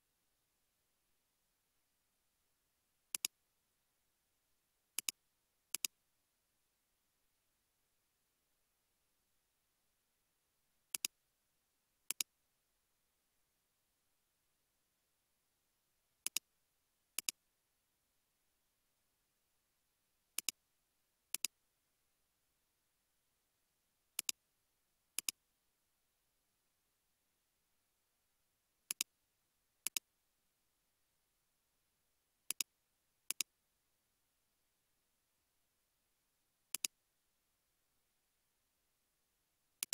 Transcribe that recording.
(no speech)